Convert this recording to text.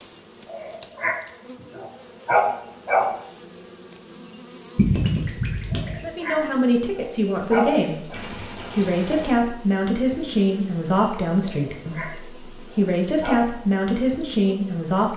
Let me know how many tickets you want for the game." He raised his cap, mounted his machine, and was off down the street.